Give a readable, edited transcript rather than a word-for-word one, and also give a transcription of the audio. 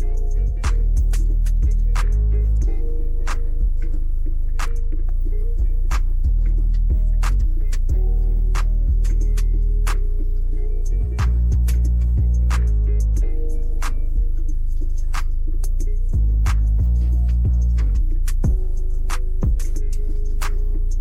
(no speech)